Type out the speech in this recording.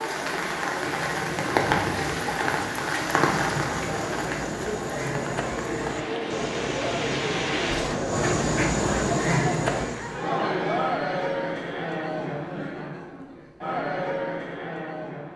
(no speech)